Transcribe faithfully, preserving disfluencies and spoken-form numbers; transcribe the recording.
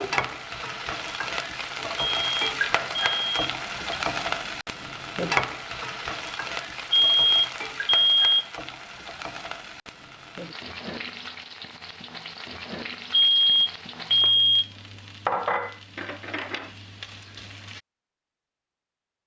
(no speech)